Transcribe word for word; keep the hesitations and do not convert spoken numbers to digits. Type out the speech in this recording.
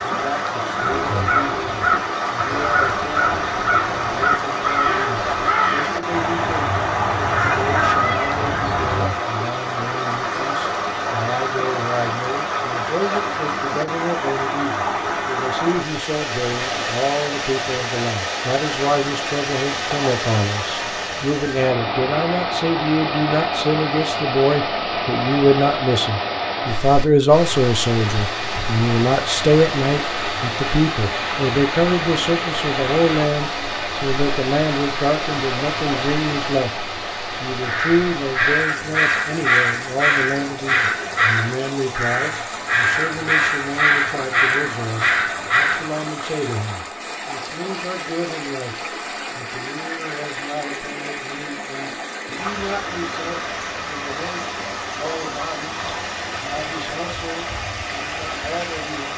He shall bring all the people of the land. That is why his trouble has come upon us. Reuben added, Did I not say to you, do not sin against the boy? But you would not listen. Your father is also a soldier, and you will not stay at night with the people. For they covered the surface of the whole land, so that the land was darkened and nothing green was left. Neither tree nor green plants anywhere in all the land of Egypt. And the man replied, The servant is from one of the tribes of Israel. Absalom would say to him, The things are good and right, but the ruler has not appointed me, and do you not result in the way all bodies, bodies also, and all of you